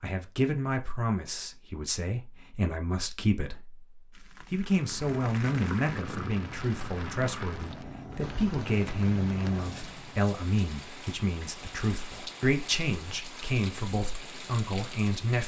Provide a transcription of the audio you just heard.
"I have given my promise," he would say, "and I must keep it." He became so well known in Mecca for being truthful and trustworthy that people gave him the name of El Amin, which means the truthful. Great change came for both uncle and nephew.